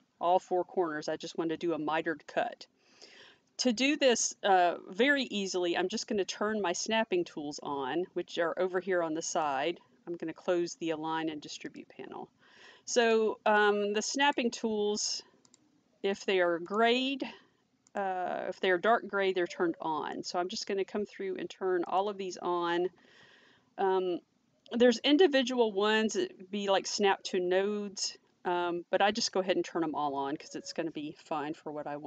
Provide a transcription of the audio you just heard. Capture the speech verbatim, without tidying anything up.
all four corners. I just wanted to do a mitered cut. To do this uh, very easily, I'm just going to turn my snapping tools on, which are over here on the side. I'm going to close the Align and Distribute panel. So um, the snapping tools, if they are grayed, uh, if they are dark gray, they're turned on. So I'm just going to come through and turn all of these on. Um, there's individual ones that be like snap to nodes, um, but I just go ahead and turn them all on because it's going to be fine for what I want.